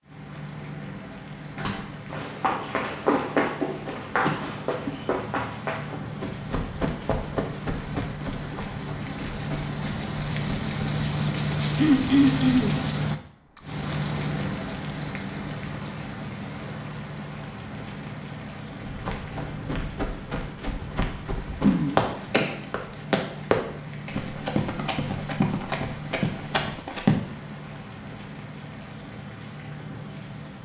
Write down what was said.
(no speech)